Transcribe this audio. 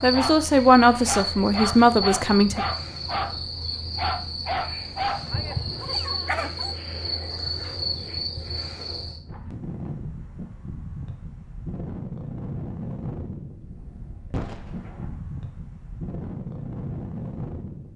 There was also one other sophomore whose mother was coming to...